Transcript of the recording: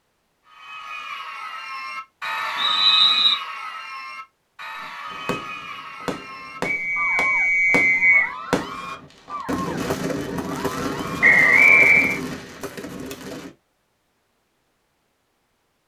(no speech)